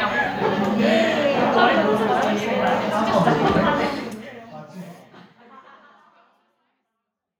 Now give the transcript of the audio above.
(no speech)